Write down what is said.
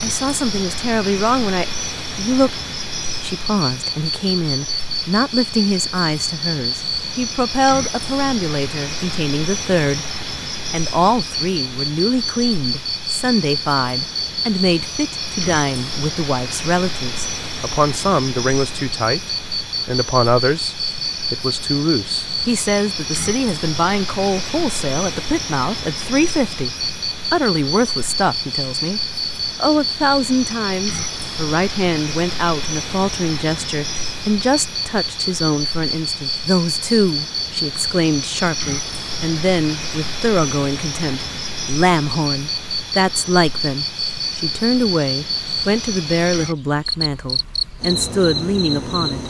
I saw something was terribly wrong when You look... She paused, and he came in, not lifting his eyes to hers. He propelled a perambulator containing the third, and all three were newly cleaned, Sunday-fied, and made fit to dine with the wife's relatives. Upon some, the ring was too tight, and upon others, it was too loose. He says that the city has been buying coal wholesale at the pit mouth at $3.50. Utterly worthless stuff, he tells me. Oh, 1,000 times. Her right hand went out in a faltering gesture and just touched his own for an instant. Those two, she exclaimed sharply, and then, with thoroughgoing contempt, Lamhorn. That's like them. She turned away, went to the bare little black mantle, and stood leaning upon it.